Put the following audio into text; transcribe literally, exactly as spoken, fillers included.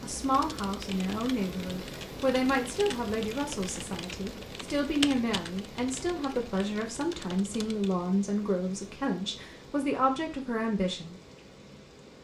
A small house in their own neighborhood, where they might still have Lady Russell's society, still be near Mary, and still have the pleasure of sometimes seeing the lawns and groves of Kellynch, was the object of her ambition.